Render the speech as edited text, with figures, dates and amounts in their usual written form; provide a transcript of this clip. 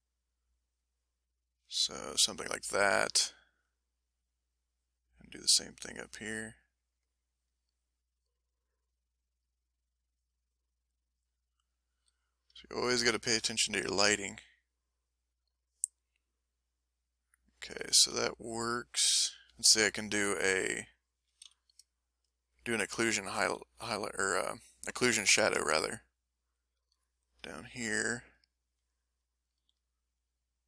So something like that. And do the same thing up here. So you always got to pay attention to your lighting. Okay, so that works. Let's say I can do an occlusion highlight or occlusion shadow rather. Down here.